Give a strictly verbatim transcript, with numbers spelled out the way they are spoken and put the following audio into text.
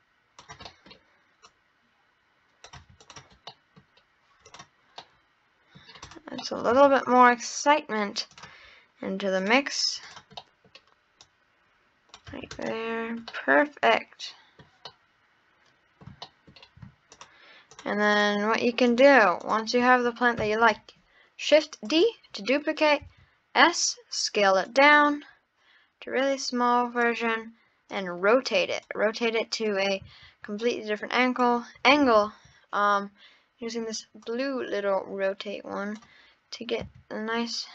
It's a little bit more excitement into the mix. Right there. Perfect. And then what you can do, once you have the plant that you like, Shift D to duplicate, S, scale it down to a really small version, and rotate it. Rotate it to a completely different angle, angle um, using this blue little rotate one to get a nice